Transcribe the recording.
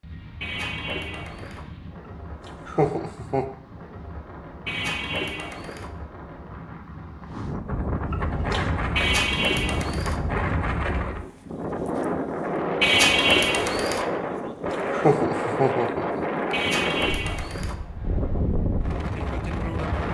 (no speech)